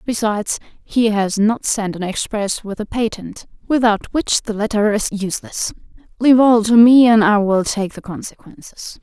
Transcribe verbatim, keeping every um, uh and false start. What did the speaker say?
Besides, he has not sent an express with a patent, without which the letter is useless. Leave all to me and I will take the consequences.